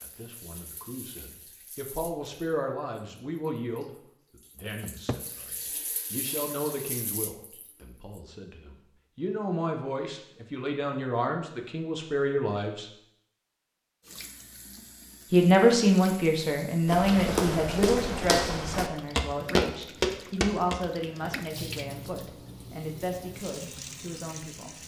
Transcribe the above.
At this one of the crew said, "If Paul will spare our lives, we will yield." Then said Barnabas, "You shall know the king's will." Then Paul said to them, "You know my voice. If you lay down your arms, the king will spare your lives." He had never seen one fiercer, and knowing that he had little to dread from the Southerners while it raged, he knew also that he must make his way on foot, and as best he could, to his own people.